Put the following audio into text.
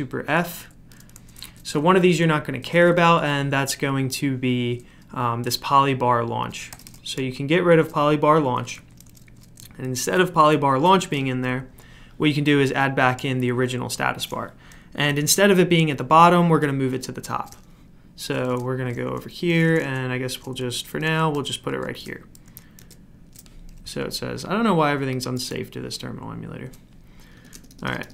super F. So one of these you're not going to care about, and that's going to be this polybar launch. So you can get rid of polybar launch. And instead of polybar launch being in there, what you can do is add back in the original status bar. And instead of it being at the bottom, we're going to move it to the top. So we're going to go over here, and I guess we'll just, for now, we'll just put it right here. So it says, I don't know why everything's unsafe to this terminal emulator. All right,